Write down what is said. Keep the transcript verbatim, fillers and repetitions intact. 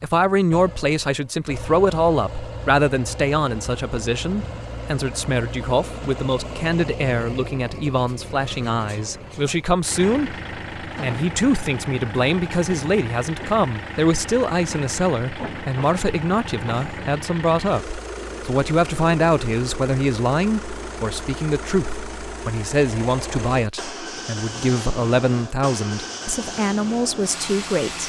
If I were in your place, I should simply throw it all up, rather than stay on in such a position, answered Smerdukov with the most candid air, looking at Ivan's flashing eyes. Will she come soon? And he too thinks me to blame because his lady hasn't come. There was still ice in the cellar, and Marfa Ignatyevna had some brought up. So what you have to find out is whether he is lying or speaking the truth when he says he wants to buy it and would give eleven thousand. The loss of animals was too great.